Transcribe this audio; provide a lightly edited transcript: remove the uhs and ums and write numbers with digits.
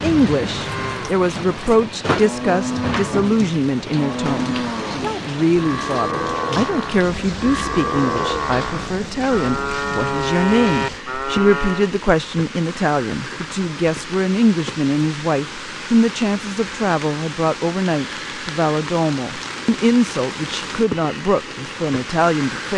English. There was reproach, disgust, disillusionment in her tone. Not really, Father. I don't care if you do speak English. I prefer Italian. What is your name? She repeated the question in Italian. The two guests were an Englishman and his wife, whom the chances of travel had brought overnight to Valedolmo. An insult which she could not brook, for an Italian to